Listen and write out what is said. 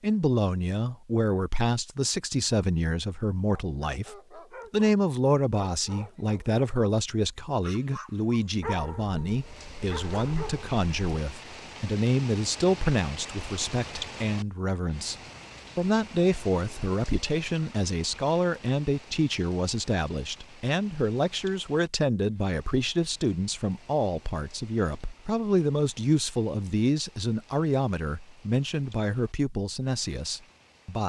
In Bologna, where were passed the 67 years of her mortal life, the name of Laura Bassi, like that of her illustrious colleague, Luigi Galvani, is one to conjure with, and a name that is still pronounced with respect and reverence. From that day forth, her reputation as a scholar and a teacher was established, and her lectures were attended by appreciative students from all parts of Europe. Probably the most useful of these is an areometer mentioned by her pupil Synesius.